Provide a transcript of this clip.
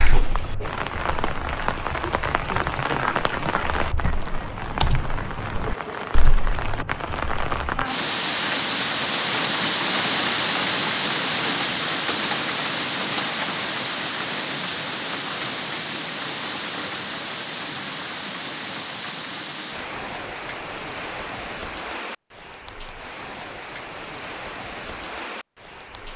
(no speech)